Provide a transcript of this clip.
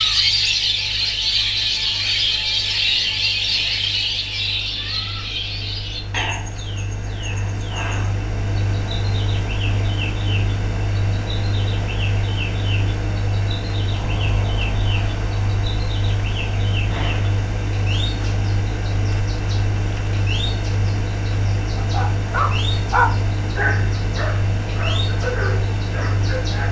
(no speech)